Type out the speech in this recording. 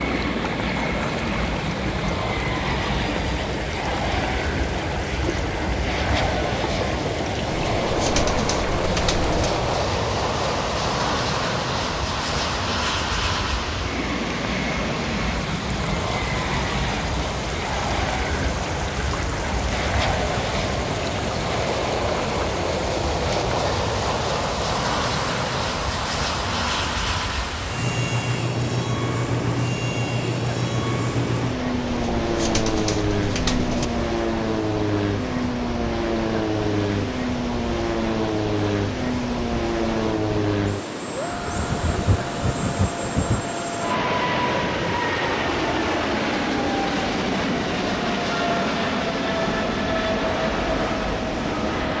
(no speech)